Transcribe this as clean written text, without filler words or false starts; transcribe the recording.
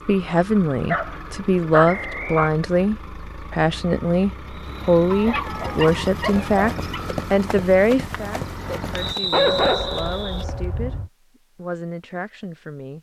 be heavenly, to be loved blindly, passionately, wholly, worshipped in fact, and the very fact that Percy was slow and stupid was an attraction for me.